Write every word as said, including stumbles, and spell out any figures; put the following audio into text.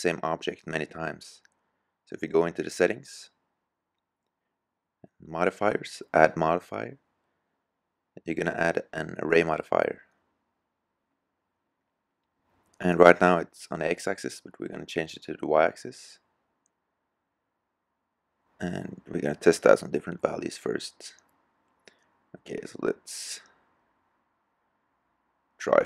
same object many times. So if we go into the settings, modifiers, add modifier, you're going to add an array modifier. And right now it's on the x-axis, but we're going to change it to the y-axis. And we're going to test out some different values first. Okay, so let's try